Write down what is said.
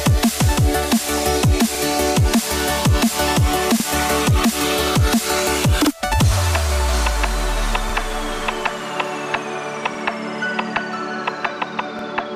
(no speech)